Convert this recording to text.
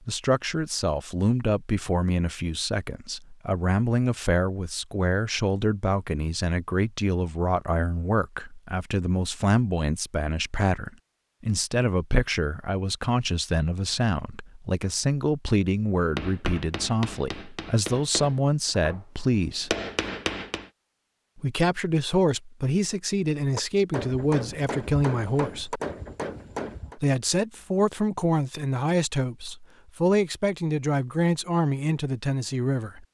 The structure itself loomed up before me in a few seconds, a rambling affair with square, shouldered balconies and a great deal of wrought iron work, after the most flamboyant Spanish pattern. Instead of a picture, I was conscious then of a sound, like a single pleading word repeated softly, as though someone said, "Please." We captured his horse, but he succeeded in escaping to the woods after killing my horse. They had set forth from Corinth in the highest hopes, fully expecting to drive Grant's army into the Tennessee River.